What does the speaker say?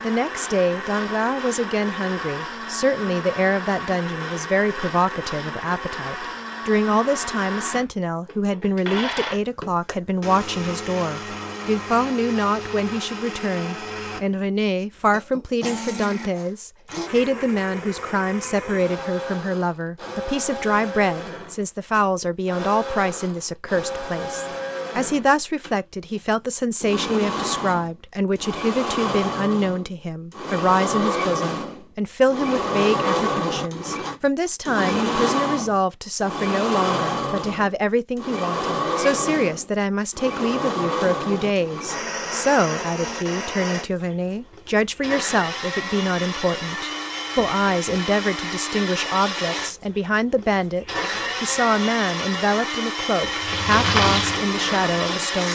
The next day, Danglars was again hungry. Certainly the air of that dungeon was very provocative of appetite. During all this time a sentinel, who had been relieved at 8 o'clock, had been watching his door. Villefort knew not when he should return, and Renée, far from pleading for Dantès, hated the man whose crime separated her from her lover. "A piece of dry bread, since the fowls are beyond all price in this accursed place." As he thus reflected, he felt the sensation we have described, and which had hitherto been unknown to him, arise in his bosom, and fill him with vague apprehensions. From this time the prisoner resolved to suffer no longer, but to have everything he wanted. "So serious that I must take leave of you for a few days. So," added he, turning to Renée, "judge for yourself if it be not important." His eyes endeavoured to distinguish objects, and behind the bandit he saw a man enveloped in a cloak, half lost in the shadow of a stone